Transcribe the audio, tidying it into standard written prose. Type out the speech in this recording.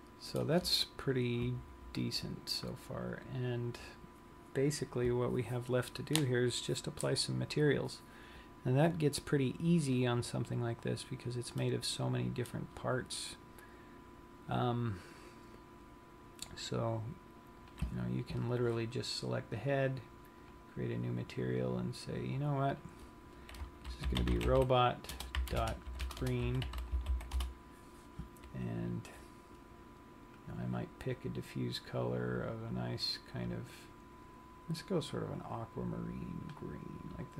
So that's pretty decent so far, and basically what we have left to do here is just apply some materials. And that gets pretty easy on something like this because it's made of so many different parts. So you can literally just select the head, create a new material, and say, you know what, this is going to be robot.green, and I might pick a diffuse color of a nice kind of, let's go sort of an aquamarine green like